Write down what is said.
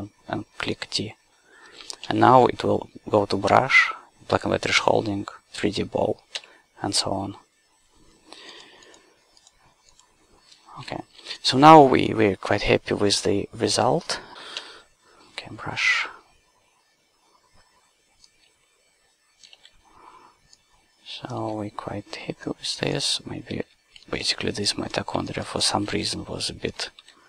and click T. And now it will go to brush, black and white thresholding, 3D ball, and so on. Okay, so now we're quite happy with the result. Okay, brush. So we're quite happy with this. Maybe basically this mitochondria for some reason was a bit